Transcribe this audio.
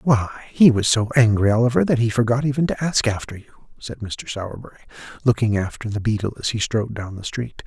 "Why, he was so angry, Oliver, that he forgot even to ask after you," said Mr. Sowerberry, looking after the beetle as he strode down the street.